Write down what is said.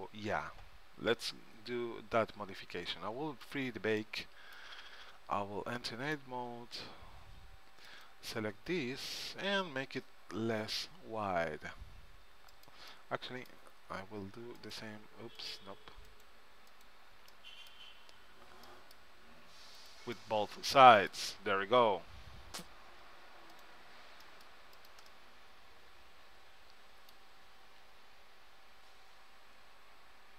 yeah, let's do that modification. I will free the bake. I will enter in edit mode, select this and make it less wide. Actually, I will do the same. Oops, nope. With both sides. There we go.